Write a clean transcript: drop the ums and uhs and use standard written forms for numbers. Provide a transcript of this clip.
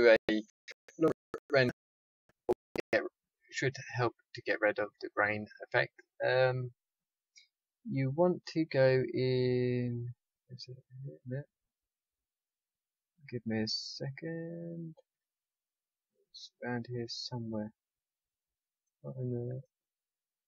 a should help to get rid of the grain effect. You want to go in. Give me a second. It's around here somewhere. Not in the